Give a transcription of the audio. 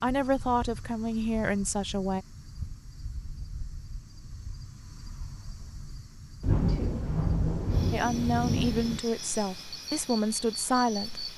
I never thought of coming here in such a way. The unknown even to itself. This woman stood silent,